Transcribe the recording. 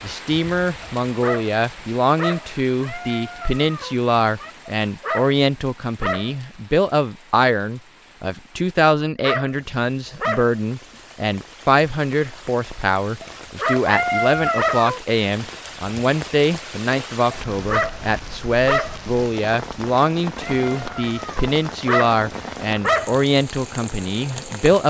the steamer Mongolia, belonging to the Peninsular and Oriental Company, built of iron, of 2,800 tons burden and 500 horsepower, was due at 11 o'clock a.m. on Wednesday, the 9th of October, at Suez, Mongolia, belonging to the Peninsular and Oriental Company, built